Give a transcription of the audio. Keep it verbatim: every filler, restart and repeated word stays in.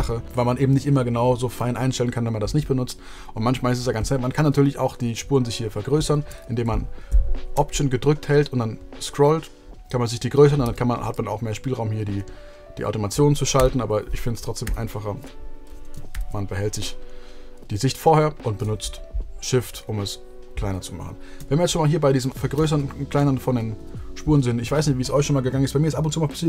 weil man eben nicht immer genau so fein einstellen kann, wenn man das nicht benutzt. Und manchmal ist es ja ganz nett. Man kann natürlich auch die Spuren sich hier vergrößern, indem man Option gedrückt hält und dann scrollt, kann man sich die größern und dann kann man, hat man auch mehr Spielraum hier die, die Automation zu schalten, aber ich finde es trotzdem einfacher. Man behält sich die Sicht vorher und benutzt Shift, um es kleiner zu machen. Wenn wir jetzt schon mal hier bei diesem Vergrößern und Kleinern von den Spuren sind, ich weiß nicht, wie es euch schon mal gegangen ist, bei mir ist ab und zu mal passiert,